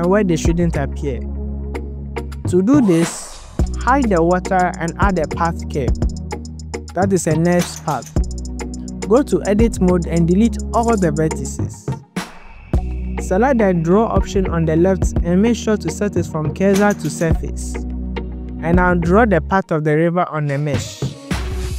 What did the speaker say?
and where they shouldn't appear. To do this, hide the water and add a path curve. That is a next path. Go to edit mode and delete all the vertices. Select the draw option on the left and make sure to set it from cursor to surface. And I'll draw the path of the river on the mesh.